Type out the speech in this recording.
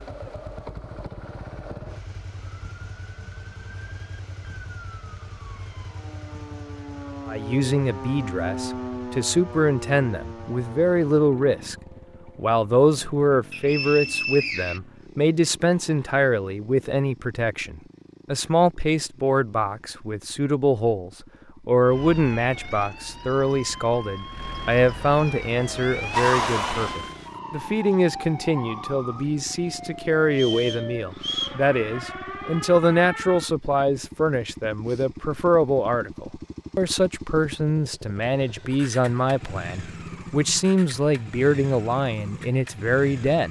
By using a bee dress to superintend them with very little risk, while those who are favorites with them may dispense entirely with any protection. A small pasteboard box with suitable holes, or a wooden matchbox thoroughly scalded, I have found to answer a very good purpose. The feeding is continued till the bees cease to carry away the meal, that is, until the natural supplies furnish them with a preferable article. For such persons to manage bees on my plan, which seems like bearding a lion in its very den.